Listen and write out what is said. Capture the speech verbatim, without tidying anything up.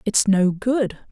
It's no good.